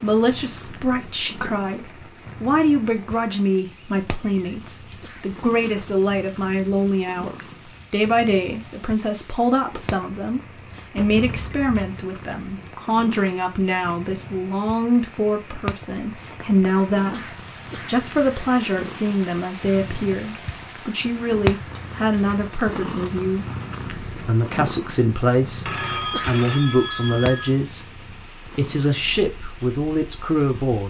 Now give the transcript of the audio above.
Malicious sprite, she cried. Why do you begrudge me my playmates, the greatest delight of my lonely hours? Day by day, the princess pulled up some of them and made experiments with them, conjuring up now this longed-for person and now that, just for the pleasure of seeing them as they appeared. But she really had another purpose in view. And the cassocks in place, and the hymn books on the ledges. It is a ship with all its crew aboard.